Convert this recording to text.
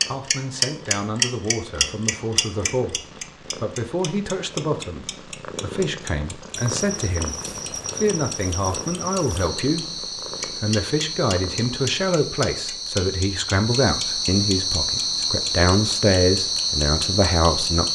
Halfman sank down under the water from the force of the fall, but before he touched the bottom, the fish came and said to him, "Fear nothing, Halfman, I will help you." And the fish guided him to a shallow place so that he scrambled out. In his pocket, crept downstairs and out of the house and up